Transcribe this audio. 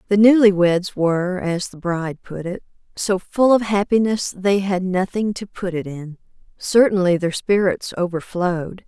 The newlyweds were, as the bride put it, so full of happiness they had nothing to put it in. Certainly their spirits overflowed,